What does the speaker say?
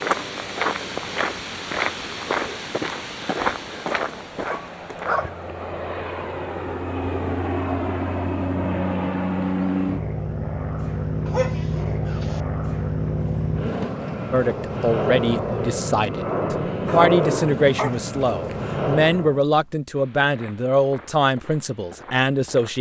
Verdict already decided. Party disintegration was slow. Men were reluctant to abandon their old-time principles and associations.